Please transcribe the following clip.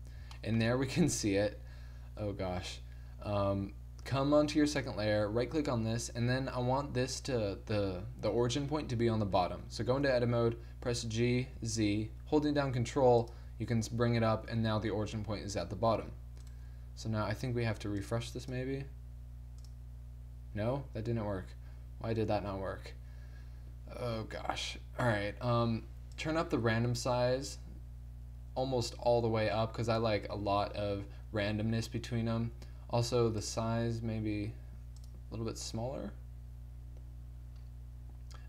And there we can see it. Oh gosh. Come onto your second layer, right click on this, and then I want this to, the origin point to be on the bottom. So go into edit mode, press G, Z, holding down Control, you can bring it up, and now the origin point is at the bottom. So now I think we have to refresh this maybe. No, that didn't work. Why did that not work? Oh gosh. Alright, turn up the random size almost all the way up, because I like a lot of randomness between them. Also, the size maybe a little bit smaller.